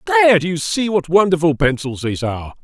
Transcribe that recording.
There, do you see what wonderful pencils these are?